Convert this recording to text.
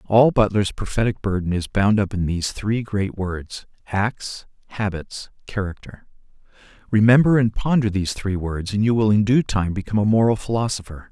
All Butler's prophetic burden is bound up in these three great words: acts, habits, character. Remember and ponder these three words, and you will in due time become a moral philosopher.